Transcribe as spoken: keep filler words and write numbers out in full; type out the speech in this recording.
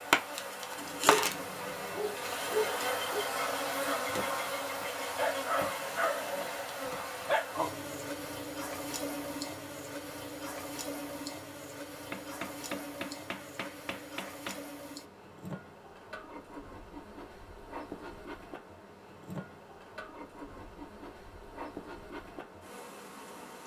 (no speech)